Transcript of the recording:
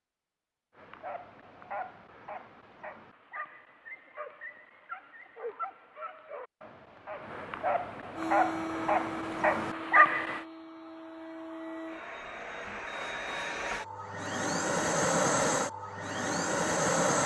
(no speech)